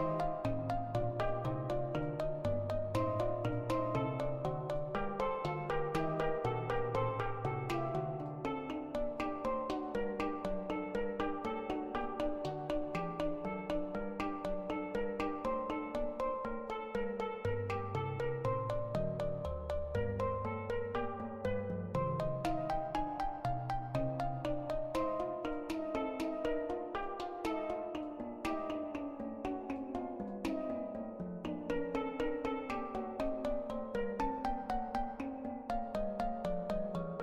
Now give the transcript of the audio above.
(no speech)